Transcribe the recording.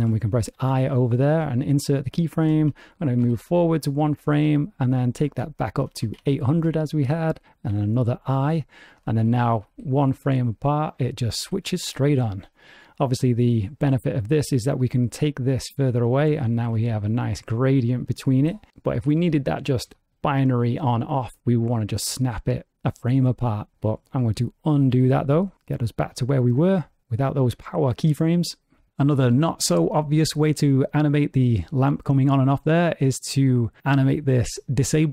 And we can press I over there and insert the keyframe. I'm going to move forward to 1 frame and then take that back up to 800 as we had, and another I. And then now 1 frame apart, it just switches straight on. Obviously the benefit of this is that we can take this further away and now we have a nice gradient between it. But if we needed that just binary on off, we want to just snap it a frame apart. But I'm going to undo that though, get us back to where we were without those power keyframes. Another not so obvious way to animate the lamp coming on and off there is to animate this disable